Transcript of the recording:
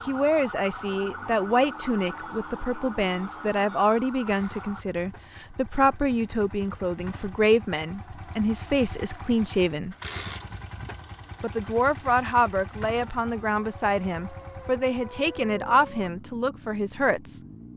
He wears, I see, that white tunic with the purple bands that I have already begun to consider the proper utopian clothing for grave men, and his face is clean-shaven. But the dwarf wrought hauberk lay upon the ground beside him, for they had taken it off him to look for his hurts.